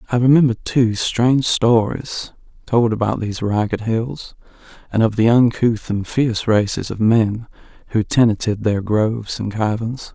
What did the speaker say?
I remember 2 strange stories told about these ragged hills, and of the uncouth and fierce races of men who tenanted their groves and caverns.